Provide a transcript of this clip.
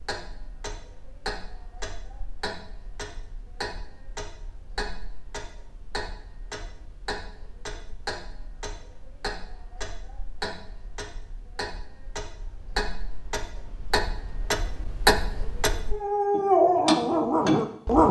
(no speech)